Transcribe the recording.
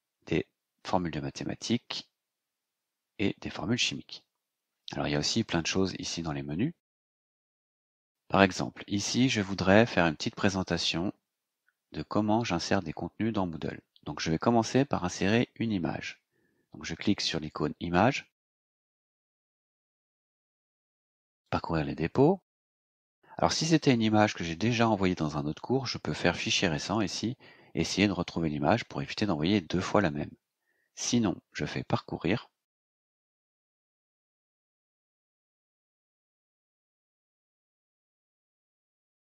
des formules de mathématiques et des formules chimiques. Alors il y a aussi plein de choses ici dans les menus. Par exemple, ici je voudrais faire une petite présentation de comment j'insère des contenus dans Moodle. Donc je vais commencer par insérer une image. Donc je clique sur l'icône image, parcourir les dépôts. Alors si c'était une image que j'ai déjà envoyée dans un autre cours, je peux faire fichier récent ici, et essayer de retrouver l'image pour éviter d'envoyer 2 fois la même. Sinon, je fais parcourir.